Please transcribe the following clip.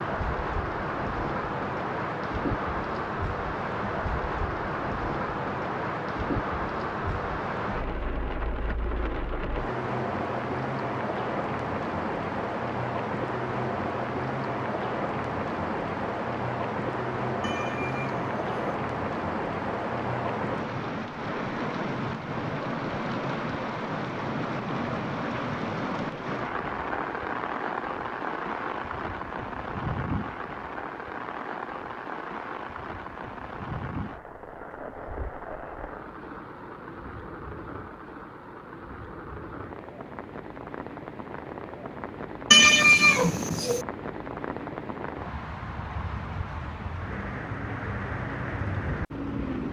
(no speech)